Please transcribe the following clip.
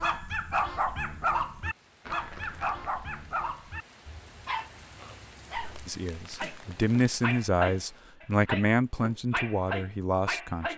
His ears, a dimness in his eyes, and like a man plunged into water, he lost consciousness.